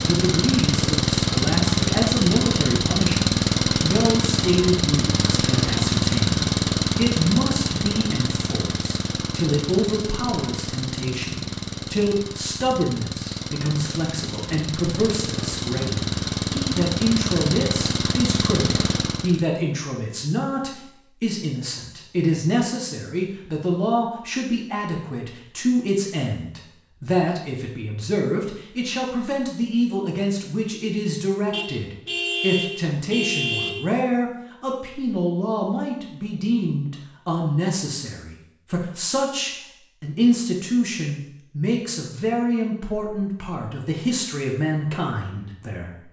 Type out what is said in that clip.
The release was classed as a military punishment. No stated rules can ascertain. It must be enforced till it overpowers temptation, till stubbornness becomes flexible and perverseness ready. He that intromits is criminal. He that intromits not is innocent. It is necessary that the law should be adequate to its end, that, if it be observed, it shall prevent the evil against which it is directed. If temptation were rare, a penal law might be deemed unnecessary, for such an institution makes a very important part of the history of mankind there.